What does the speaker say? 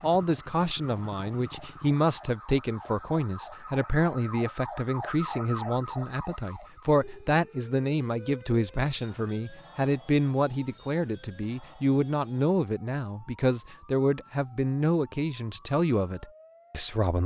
All this caution of mine, which he must have taken for coyness, had apparently the effect of increasing his wanton appetite, for that is the name I give to his passion for me. Had it been what he declared it to be, you would not know of it now, because there would have been no occasion to tell you of it." This Robin